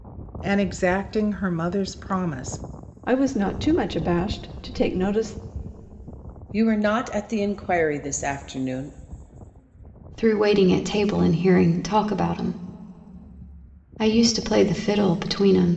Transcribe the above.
and exacting her mother's promise. I was not too much abashed to take notice. You were not at the inquiry this afternoon. Through waiting at table and hearing talk about him. I used to play the fiddle between 'em.